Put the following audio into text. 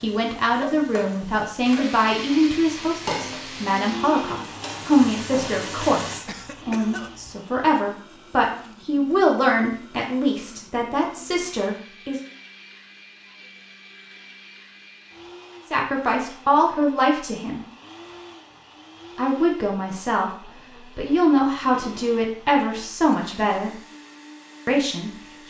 He went out of the room without saying goodbye even to his hostess, Madame Holocaust. Only a sister, of course, and so forever. But he will learn, at least, that sister is sacrificed all her life to him. I would go myself, but you'll know how to do it ever so much better.